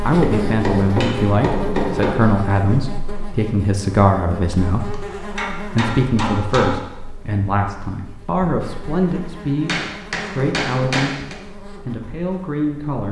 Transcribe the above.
"I will be Phantom Women if you like," said Colonel Adams, taking his cigar out of his mouth, and speaking for the first and last time. "Are of splendid speed, great elegance, and a pale green color,